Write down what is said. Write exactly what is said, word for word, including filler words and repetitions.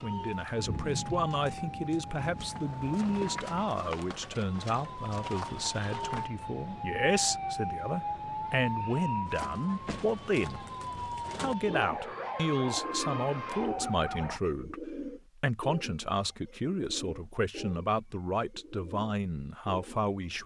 When dinner has oppressed one, I think it is perhaps the gloomiest hour which turns up out of the sad twenty-four. Yes, said the other. And when done, what then? I'll get out. Meals, some odd thoughts might intrude, and conscience ask a curious sort of question about the right divine, how far we should